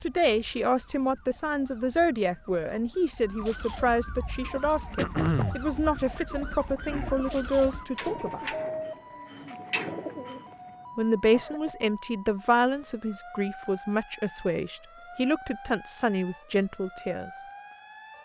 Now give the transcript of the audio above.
Today she asked him what the signs of the zodiac were, and he said he was surprised that she should ask him. It was not a fit and proper thing for little girls to talk about. When the basin was emptied, the violence of his grief was much assuaged. He looked at Tant Sunny with gentle tears.